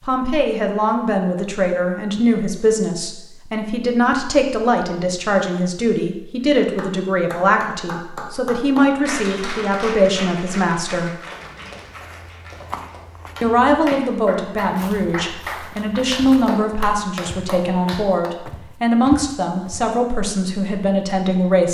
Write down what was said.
Pompey had long been with the traitor and knew his business, and if he did not take delight in discharging his duty, he did it with a degree of alacrity, so that he might receive the approbation of his master. The arrival of the boat at Baton Rouge, an additional number of passengers were taken on board, and amongst them several persons who had been attending the race